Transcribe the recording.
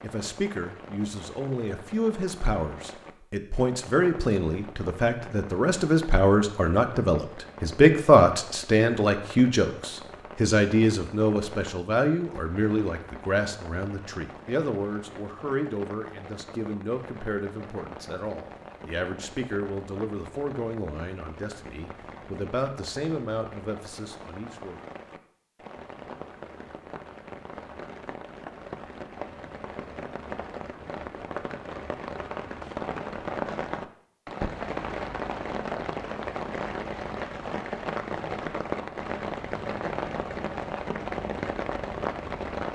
If a speaker uses only a few of his powers, it points very plainly to the fact that the rest of his powers are not developed. His big thoughts stand like huge oaks. His ideas of no special value are merely like the grass around the tree. The other words were hurried over and thus given no comparative importance at all. The average speaker will deliver the foregoing line on destiny with about the same amount of emphasis on each word.